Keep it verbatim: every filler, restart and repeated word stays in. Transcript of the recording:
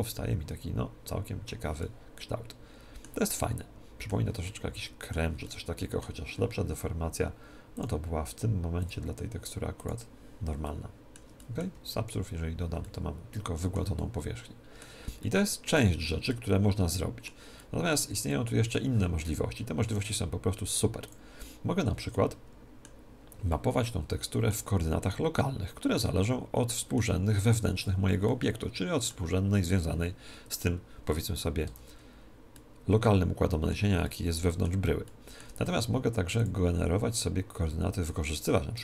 powstaje mi taki, no, całkiem ciekawy kształt. To jest fajne. Przypomina troszeczkę jakiś krem, czy coś takiego, chociaż lepsza deformacja, no to była w tym momencie dla tej tekstury akurat normalna. Ok? Subsurf, jeżeli dodam, to mam tylko wygładzoną powierzchnię. I to jest część rzeczy, które można zrobić. Natomiast istnieją tu jeszcze inne możliwości. Te możliwości są po prostu super. Mogę na przykład mapować tą teksturę w koordynatach lokalnych, które zależą od współrzędnych wewnętrznych mojego obiektu, czyli od współrzędnej związanej z tym, powiedzmy sobie, lokalnym układem naniesienia, jaki jest wewnątrz bryły. Natomiast mogę także generować sobie koordynaty, wykorzystywać, na przykład